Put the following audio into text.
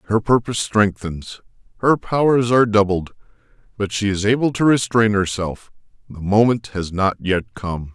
Her purpose strengthens. Her powers are doubled, but she is able to restrain herself. The moment has not yet come.